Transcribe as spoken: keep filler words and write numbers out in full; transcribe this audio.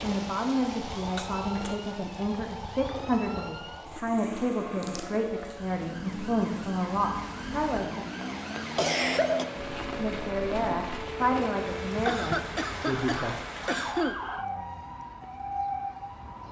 and the bottom of the tea I saw them take up an anchor of six hundred weight, tying a cable to it with great dexterity, and pulling it from a rock parallel to it. Miss Barriera, fighting like a canary.